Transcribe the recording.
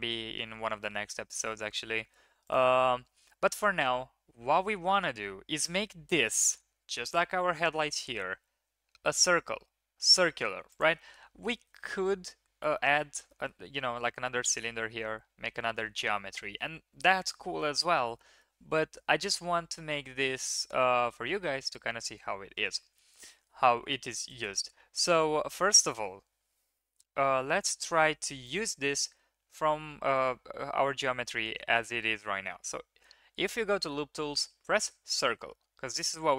be in one of the next episodes actually. But for now, what we want to do is make this, just like our headlights here, a circular, right? We could add, like another cylinder here, make another geometry, and that's cool as well. But I just want to make this for you guys to kind of see how it is used. So first of all, let's try to use this from our geometry as it is right now. So if you go to Loop Tools, press circle, because this is what